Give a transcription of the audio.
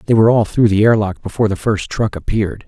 They were all through the airlock before the first truck appeared.